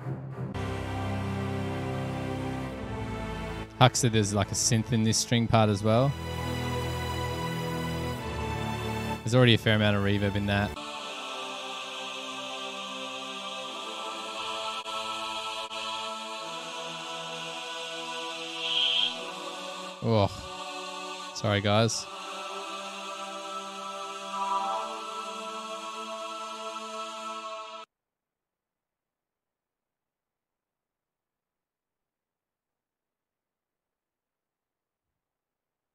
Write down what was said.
Huck said there's like a synth in this string part as well. There's already a fair amount of reverb in that. Oh, sorry guys.